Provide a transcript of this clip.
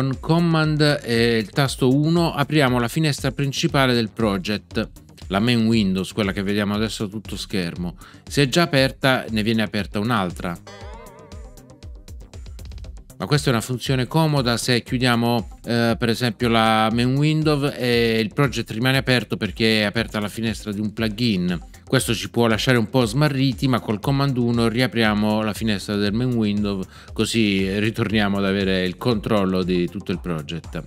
Con Command e il tasto 1 apriamo la finestra principale del project, la main Windows, quella che vediamo adesso a tutto schermo. Se è già aperta, ne viene aperta un'altra. Ma questa è una funzione comoda se chiudiamo per esempio la main window e il project rimane aperto perché è aperta la finestra di un plugin. Questo ci può lasciare un po' smarriti, ma col Command 1 riapriamo la finestra del main window, così ritorniamo ad avere il controllo di tutto il project.